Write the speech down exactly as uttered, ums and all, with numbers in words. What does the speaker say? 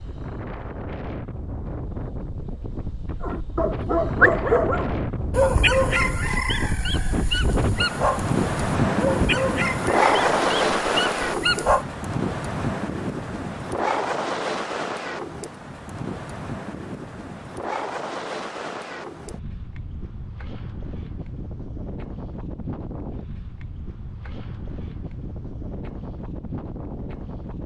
(no speech)